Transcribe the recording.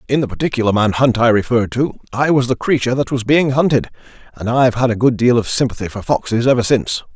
In the particular manhunt I referred to, I was the creature that was being hunted, and I've had a good deal of sympathy for foxes ever since.